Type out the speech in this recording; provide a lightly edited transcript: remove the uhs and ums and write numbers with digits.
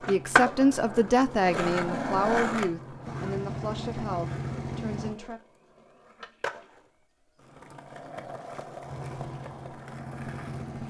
The acceptance of the death agony in the flower of youth and in the flush of health turns intrepid.